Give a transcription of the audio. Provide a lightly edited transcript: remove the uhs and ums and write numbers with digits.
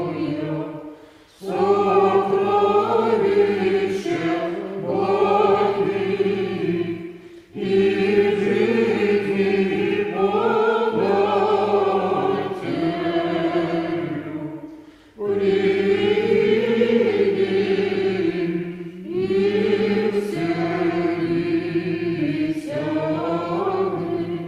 (no speech)